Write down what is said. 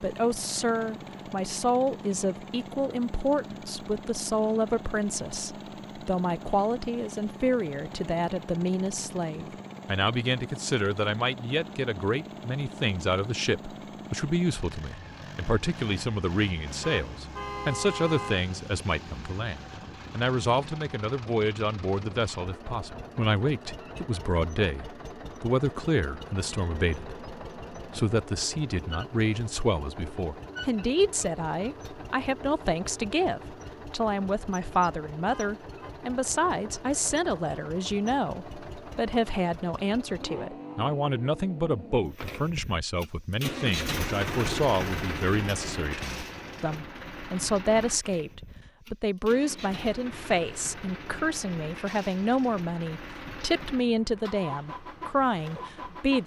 But, oh sir, my soul is of equal importance with the soul of a princess, though my quality is inferior to that of the meanest slave. I now began to consider that I might yet get a great many things out of the ship, which would be useful to me, and particularly some of the rigging and sails, and such other things as might come to land. And I resolved to make another voyage on board the vessel if possible. When I waked, it was broad day, the weather clear, and the storm abated, so that the sea did not rage and swell as before. Indeed, said I have no thanks to give, till I am with my father and mother, and besides, I sent a letter, as you know, but have had no answer to it. Now I wanted nothing but a boat to furnish myself with many things which I foresaw would be very necessary to me. And so that escaped, but they bruised my head and face, and cursing me for having no more money, tipped me into the dam, crying, "Be